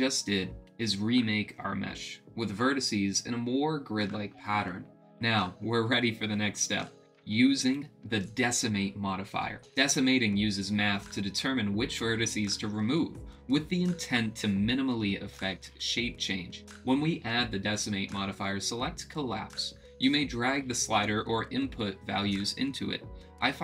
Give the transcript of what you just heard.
just did is remake our mesh with vertices in a more grid-like pattern. Now, we're ready for the next step, using the decimate modifier. Decimating uses math to determine which vertices to remove, with the intent to minimally affect shape change. When we add the decimate modifier, select collapse. You may drag the slider or input values into it. I